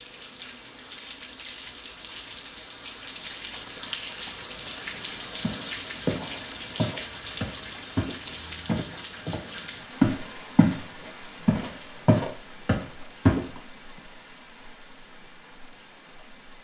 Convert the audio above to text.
(no speech)